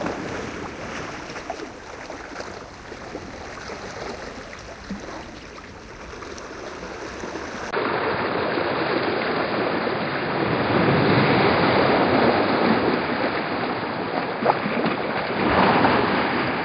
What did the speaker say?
(no speech)